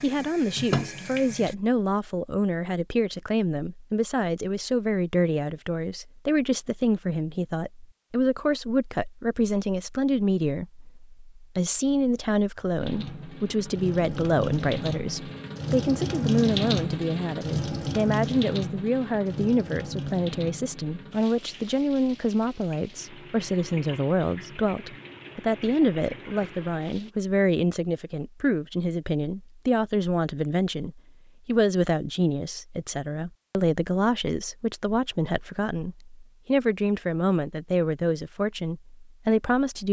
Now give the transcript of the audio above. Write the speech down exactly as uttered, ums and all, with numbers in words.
He had on the shoes, for as yet no lawful owner had appeared to claim them, and besides it was so very dirty out of doors. They were just the thing for him, he thought. It was a coarse woodcut representing a splendid meteor, as seen in the town of Cologne, which was to be read below in bright letters. They considered the moon alone to be inhabited. They imagined it was the real heart of the universe or planetary system, on which the genuine cosmopolites, or citizens of the world, dwelt. But that the end of it, like the Rhine, was very insignificant, proved, in his opinion, the author's want of invention. He was without genius, et cetera. Lay the galoshes, which the watchman had forgotten. He never dreamed for a moment that they were those of Fortune, and they promised to do